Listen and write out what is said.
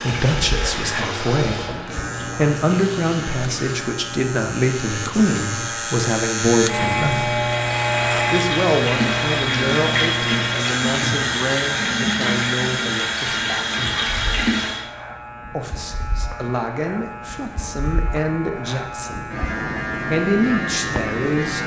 The Duchess was halfway. An underground passage which did not lead to the Queen was having bored from nothing. This well once became a narrow opening in the massive grey rectangular electric offices, Lagan, Flotsam, and Jetsam, and in each there is